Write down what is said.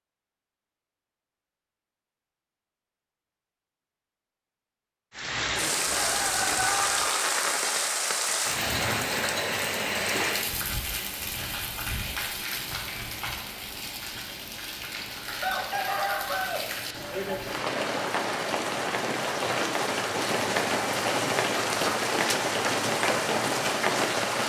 (no speech)